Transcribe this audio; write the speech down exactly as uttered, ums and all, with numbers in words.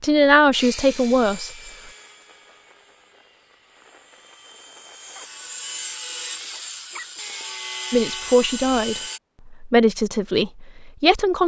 In an hour she was taken worse. Minutes before she died. Meditatively, yet unconsciously,